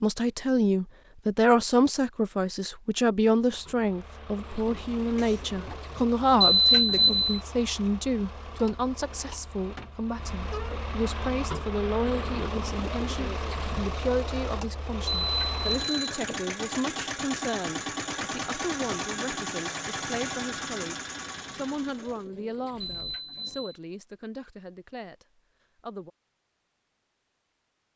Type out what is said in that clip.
Must I tell you that there are some sacrifices which are beyond the strength of poor human nature? Conrart obtained the compensation due to an unsuccessful combatant. He was praised for the loyalty of his intentions and the purity of his conscience. The little detective was much concerned at the utter want of reticence displayed by his colleague. Someone had rung the alarm bell, so at least the conductor had declared. Otherwise